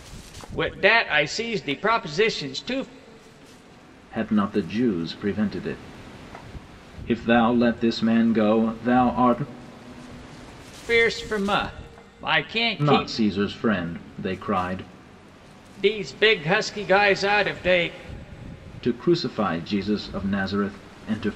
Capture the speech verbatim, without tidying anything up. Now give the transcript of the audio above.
With that, I seized the propositions too. Had not the Jews prevented it? If thou let this man go, thou art fierce for muh. I can't keep not Caesar's friend, they cried. These big husky guys out if they to crucify Jesus of Nazareth and to